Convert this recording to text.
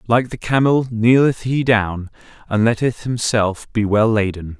Like the camel kneeleth he down, and letteth himself be well laden.